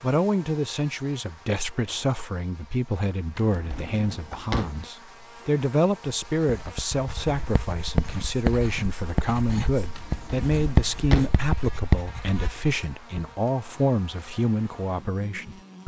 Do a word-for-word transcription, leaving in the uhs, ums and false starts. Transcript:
But owing to the centuries of desperate suffering the people had endured at the hands of the Hans, there developed a spirit of self-sacrifice and consideration for the common good that made the scheme applicable and efficient in all forms of human cooperation.